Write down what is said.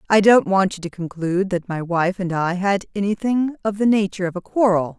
I don't want you to conclude that my wife and I had anything of the nature of a quarrel.